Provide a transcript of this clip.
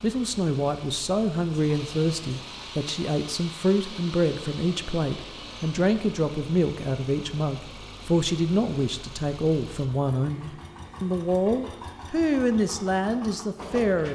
Little Snow White was so hungry and thirsty that she ate some fruit and bread from each plate and drank a drop of milk out of each mug, for she did not wish to take all from one only. On the wall, who in this land is the fairest?